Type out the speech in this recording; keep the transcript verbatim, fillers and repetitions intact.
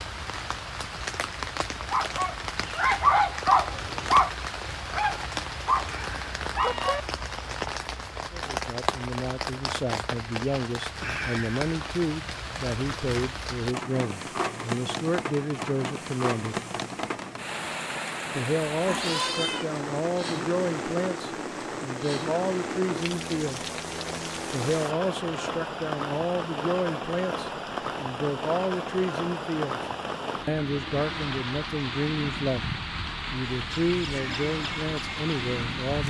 And the mouth of the South of the youngest, and the money too that he paid for his reign. And the Stuart did as Joseph commanded. The hail also struck down all the growing plants and broke all the trees in the field. The hail also struck down all the growing plants and broke all the trees in the field. The land was darkened and nothing green was left, neither tree nor growing plants anywhere. All